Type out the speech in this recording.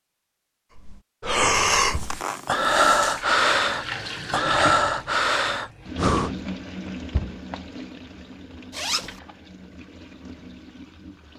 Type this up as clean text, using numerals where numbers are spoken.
(no speech)